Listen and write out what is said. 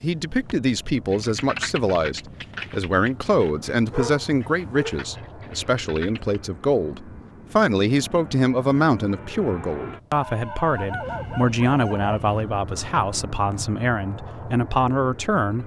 He depicted these peoples as much civilized, as wearing clothes and possessing great riches, especially in plates of gold. Finally, he spoke to him of a mountain of pure gold. Jaffa had parted. Morgiana went out of Ali Baba's house upon some errand, and upon her return,